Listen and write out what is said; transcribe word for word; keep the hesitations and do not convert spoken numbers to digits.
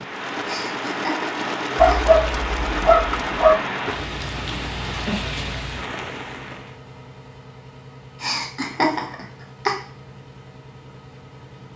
(no speech)